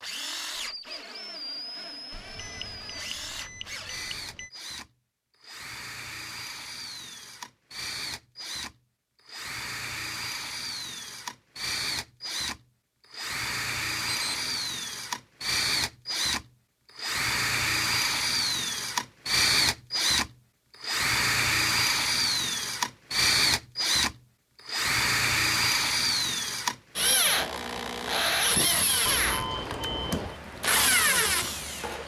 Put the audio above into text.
(no speech)